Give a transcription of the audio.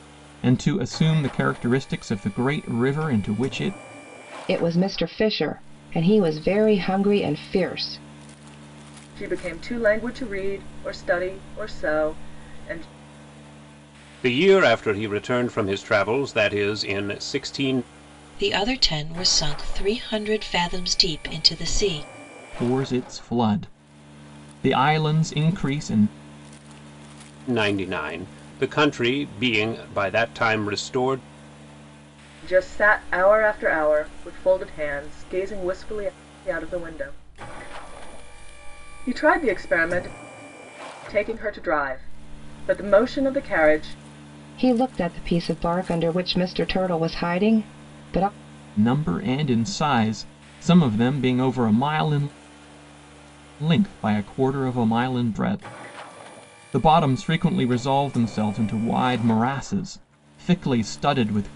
and to assume the characteristics of the great river into which it... It was Mr. Fisher, and he was very hungry and fierce. She became too languid to read, or study, or sew, and... The year after he returned from his travels, that is, in 16... The other 10 were sunk 300 fathoms deep into the sea. Pours its flood. The islands increase in 99, the country being by that time restored. Just sat hour after hour with folded hands, gazing wistfully out of the window. He tried the experiment of taking her to drive, but the motion of the carriage... He looked at the piece of bark under which Mr. Turtle was hiding, but... Number and in size, some of them being over a mile in length by a quarter of a mile in breadth. The bottoms frequently resolve themselves into wide morasses, thickly studded with